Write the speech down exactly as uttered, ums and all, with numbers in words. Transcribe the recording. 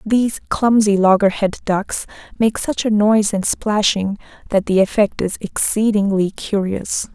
These clumsy loggerhead ducks make such a noise and splashing that the effect is exceedingly curious.